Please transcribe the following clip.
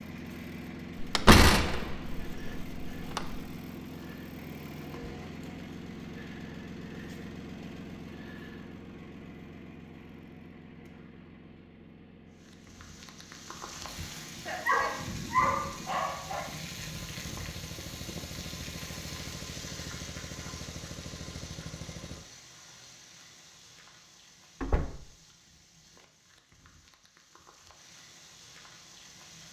(no speech)